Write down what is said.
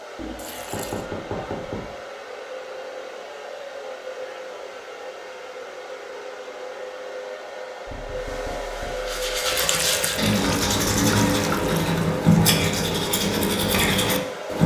(no speech)